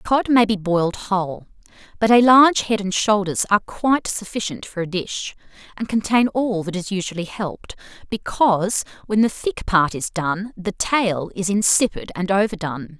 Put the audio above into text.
Cod may be boiled whole, but a large head and shoulders are quite sufficient for a dish and contain all that is usually helped, because when the thick part is done, the tail is insipid and overdone.